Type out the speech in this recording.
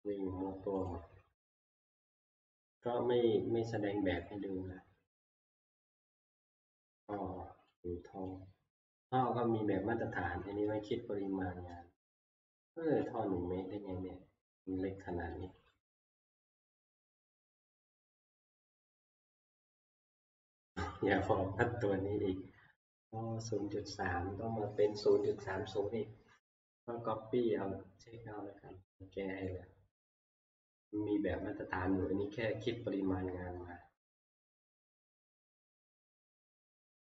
วิ่งมั่วตัวหมดก็ไม่แสดงแบบให้ดูนะท่อดูท่อก็มีแบบมาตรฐานอันนี้ไว้คิดปริมาณงานท่อ1 เมตรได้ไงเนี่ยมันเล็กขนาดนี้อย่าฟอร์มัตตัวนี้อีก0.3 ต้องมาเป็น 0.30 อีกก็ copy เอาเช็คเอาแล้วกันแก้ให้แล้วมีแบบมาตรฐานอยู่อันนี้แค่คิดปริมาณงานมา